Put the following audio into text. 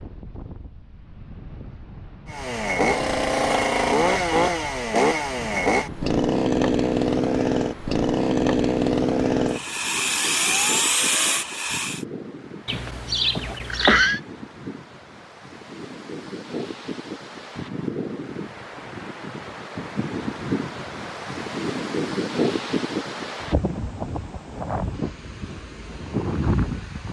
(no speech)